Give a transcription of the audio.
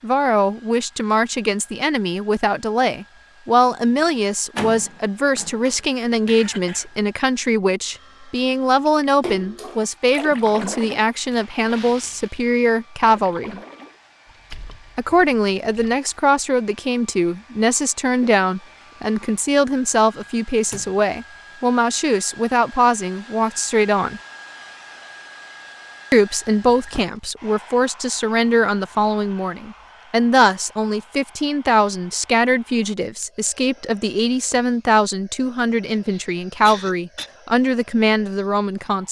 Varro wished to march against the enemy without delay, while Emilius was adverse to risking an engagement in a country which, being level and open, was favorable to the action of Hannibal's superior cavalry. Accordingly, at the next crossroad they came to, Nessus turned down and concealed himself a few paces away, while Malchus, without pausing, walked straight on. Troops in both camps were forced to surrender on the following morning, and thus only 15,000 scattered fugitives escaped of the 87,200 infantry and cavalry under the command of the Roman consul.